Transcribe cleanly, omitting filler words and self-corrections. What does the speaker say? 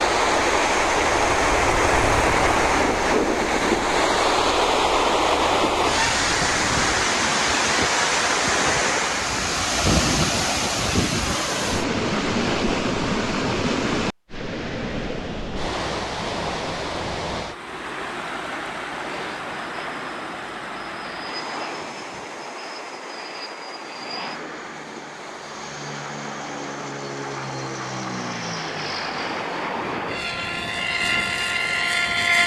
(no speech)